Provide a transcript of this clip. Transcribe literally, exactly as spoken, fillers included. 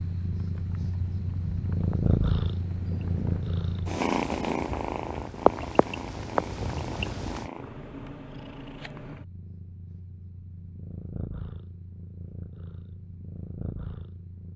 (no speech)